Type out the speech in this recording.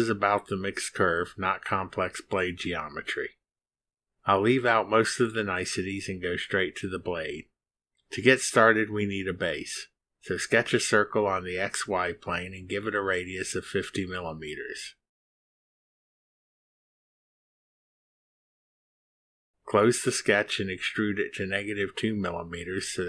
is about the mixed curve, not complex blade geometry. I'll leave out most of the niceties and go straight to the blade. To get started, we need a base. So sketch a circle on the XY plane and give it a radius of 50 millimeters. Close the sketch and extrude it to -2 millimeters so